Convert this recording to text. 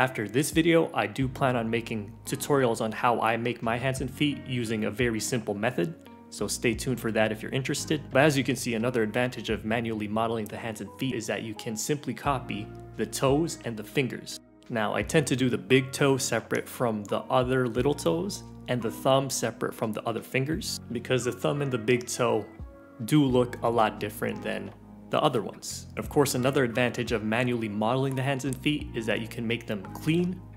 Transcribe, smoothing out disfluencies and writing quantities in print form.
After this video, I do plan on making tutorials on how I make my hands and feet using a very simple method, so stay tuned for that if you're interested. But as you can see, another advantage of manually modeling the hands and feet is that you can simply copy the toes and the fingers. Now, I tend to do the big toe separate from the other little toes and the thumb separate from the other fingers, because the thumb and the big toe do look a lot different than the other ones. Of course, another advantage of manually modeling the hands and feet is that you can make them clean